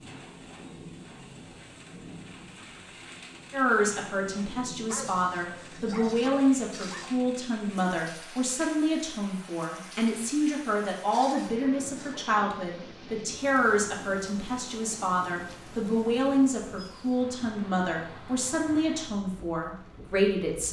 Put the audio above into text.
Terrors of her tempestuous father, the bewailings of her cruel-tongued mother were suddenly atoned for, and it seemed to her that all the bitterness of her childhood, the terrors of her tempestuous father, the bewailings of her cruel-tongued mother were suddenly atoned for, graded itself